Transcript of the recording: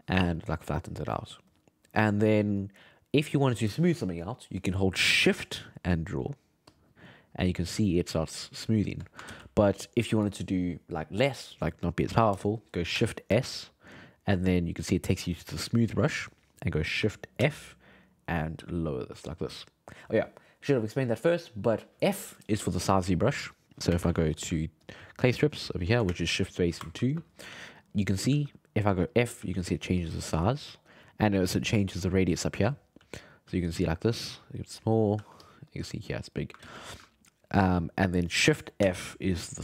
and like flattens it out. And then if you wanted to smooth something out, you can hold Shift and draw, and you can see it starts smoothing. But if you wanted to do like less, like not be as powerful, go Shift S, and then you can see it takes you to the smooth brush, and go Shift F and lower this like this. Oh yeah, should have explained that first, but F is for the size of your brush. So if I go to clay strips over here, which is Shift Space and 2, you can see if I go F, you can see it changes the size, and also it changes the radius up here. So you can see like this, it's small, you can see here it's big. And then Shift F is the